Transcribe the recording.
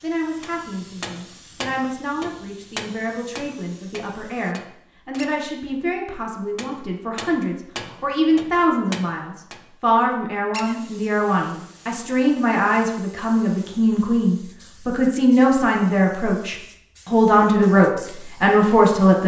Then I was happy in thinking that I must now have reached the invariable trade winds of the upper air, and that I should be very possibly wafted for hundreds or even thousands of miles, far from Erewhon and the Erewhonians. I strained my eyes for the coming of the king and queen, but could see no sign of their approach. Hold on to the ropes, and were forced to let